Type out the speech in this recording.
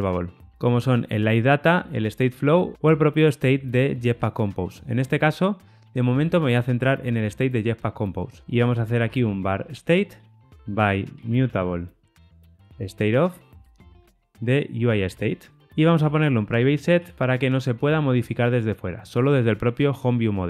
como son el Light Data, el State Flow o el propio State de Jetpack Compose. En este caso, de momento me voy a centrar en el State de Jetpack Compose y vamos a hacer aquí un var state by mutable state of de UI State y vamos a ponerle un private set para que no se pueda modificar desde fuera, solo desde el propio HomeView Model.